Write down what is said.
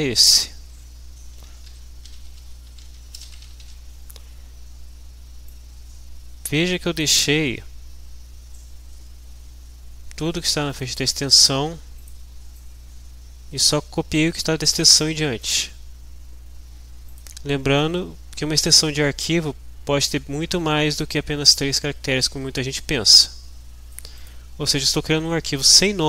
esse. Veja que eu deixei tudo que está na frente da extensão e só copiei o que está da extensão em diante. Lembrando que uma extensão de arquivo pode ter muito mais do que apenas 3 caracteres, como muita gente pensa. Ou seja, estou criando um arquivo sem nome.